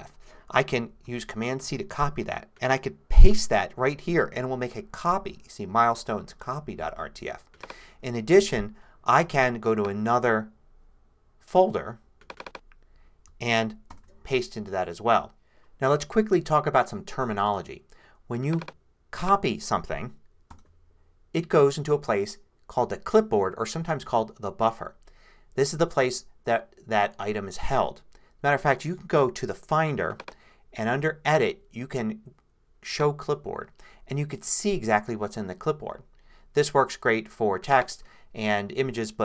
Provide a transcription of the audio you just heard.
I can use Command-C to copy that and I could paste that right here and it will make a copy. See, milestones copy.rtf. In addition, I can go to another folder and paste into that as well. Now let's quickly talk about some terminology. When you copy something, it goes into a place called the clipboard or sometimes called the buffer. This is the place that that item is held. Matter of fact, you can go to the Finder and under Edit you can show clipboard and you can see exactly what's in the clipboard. This works great for text and images, but